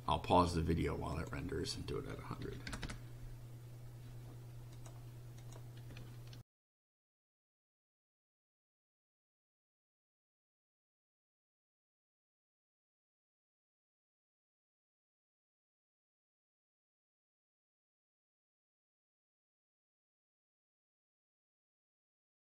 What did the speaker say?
I'll pause the video while it renders and do it at 100.